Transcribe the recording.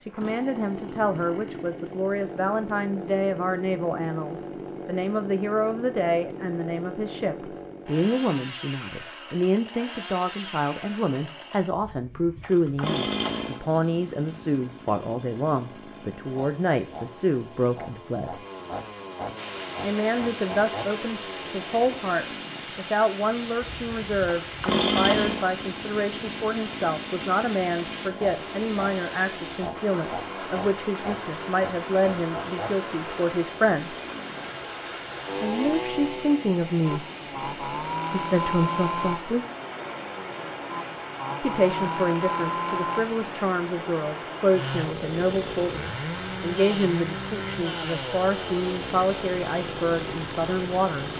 She commanded him to tell her which was the glorious Valentine's Day of our naval annals, the name of the hero of the day, and the name of his ship. Being a woman, she nodded, and the instinct of dog and child and woman has often proved true in the end. The Pawnees and the Sioux fought all day long, but toward night the Sioux broke and fled. A man who could thus open his whole heart, without one lurking reserve, and inspired by consideration for himself, was not a man to forget any minor act of concealment of which his weakness might have led him to be guilty toward his friend. "I wonder if she's thinking of me," he said to himself softly. Reputation for indifference to the frivolous charms of girls clothed him with a noble coldness, and gave him the distinction of a far-seeing solitary iceberg in southern waters.